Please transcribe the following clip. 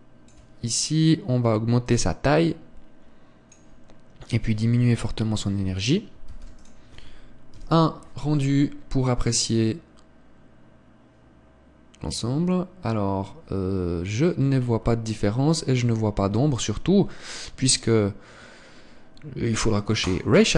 Ici, on va augmenter sa taille et puis diminuer fortement son énergie. Un rendu pour apprécier l'ensemble. Alors, je ne vois pas de différence et je ne vois pas d'ombre surtout, puisque il faudra cocher Ray